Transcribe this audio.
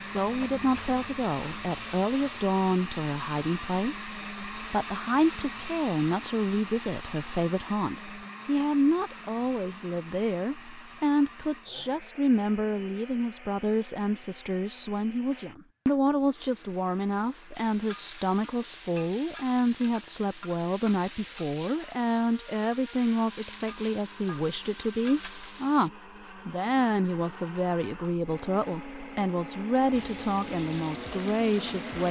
So he did not fail to go at earliest dawn to her hiding place, but the hind took care not to revisit her favorite haunt. He had not always lived there, and could just remember leaving his brothers and sisters when he was young. The water was just warm enough, and his stomach was full, and he had slept well the night before, and everything was exactly as he wished it to be. Then he was a very agreeable turtle, and was ready to talk in the most gracious way